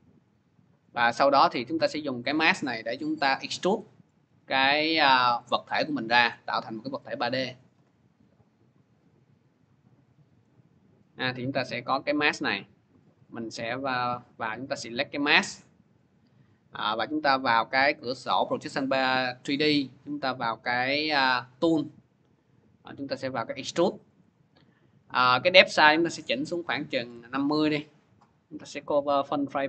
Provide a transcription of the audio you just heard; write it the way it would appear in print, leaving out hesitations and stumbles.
Và sau đó thì chúng ta sẽ dùng cái mask này để chúng ta extrude cái vật thể của mình ra, tạo thành một cái vật thể 3D. Thì chúng ta sẽ có cái mask này, mình sẽ vào chúng ta select cái mask, và chúng ta vào cái cửa sổ Projection 3D, chúng ta vào cái tool, chúng ta sẽ vào cái extrude. Cái depth size chúng ta sẽ chỉnh xuống khoảng chừng 50 đi, chúng ta sẽ cover phân frame